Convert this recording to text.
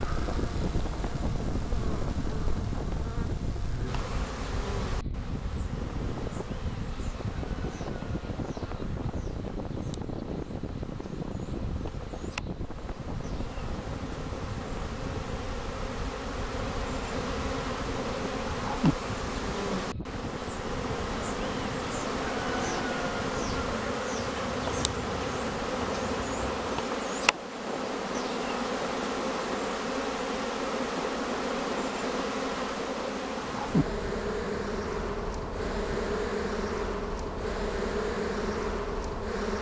(no speech)